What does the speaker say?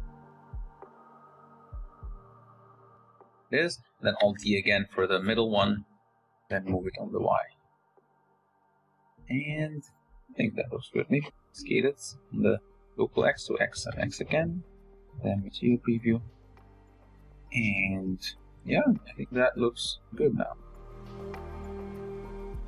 This, then Alt-E again for the middle one, then move it on the Y. And I think that looks good. Maybe scale it on the local X, so X and X again. Then material preview. And yeah, I think that looks good now.